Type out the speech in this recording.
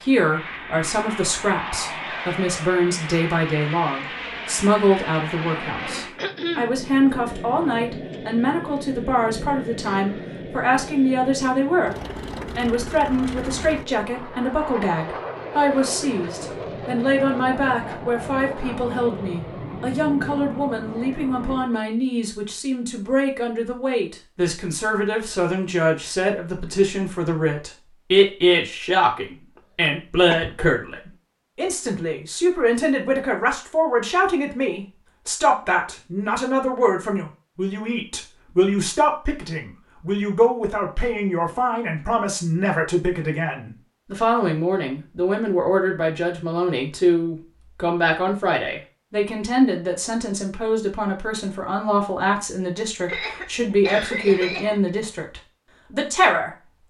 Here are some of the scraps of Miss Burns' day-by-day log, smuggled out of the workhouse. I was handcuffed all night and manacled to the bars part of the time for asking the others how they were, and was threatened with a straitjacket and a buckle gag. I was seized and laid on my back where 5 people held me, a young colored woman leaping upon my knees which seemed to break under the weight. This conservative Southern judge said of the petition for the writ, "It is shocking and blood-curdling." Instantly, Superintendent Whitaker rushed forward, shouting at me, "Stop that! Not another word from you! Will you eat? Will you stop picketing? Will you go without paying your fine and promise never to picket again?" The following morning, the women were ordered by Judge Maloney to come back on Friday. They contended that sentence imposed upon a person for unlawful acts in the district should be executed in the district. The terror